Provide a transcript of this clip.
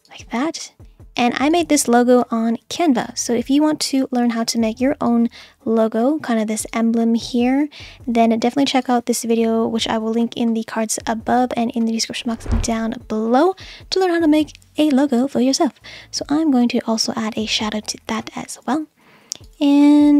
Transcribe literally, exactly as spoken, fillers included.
like that. And I made this logo on Canva. So if you want to learn how to make your own logo, kind of this emblem here, then definitely check out this video, which I will link in the cards above and in the description box down below to learn how to make a logo for yourself. So I'm going to also add a shadow to that as well. And